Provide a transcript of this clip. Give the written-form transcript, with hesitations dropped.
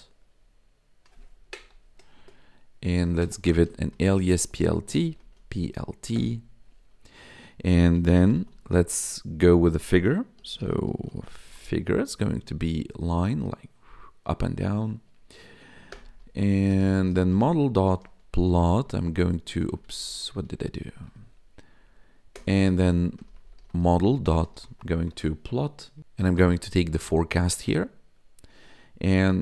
And let's give it an alias PLT, and then let's go with a figure. So figure is going to be line like up and down, and then model.plot, I'm going to, oops, what did I do? And then model.going to plot, and I'm going to take the forecast here, and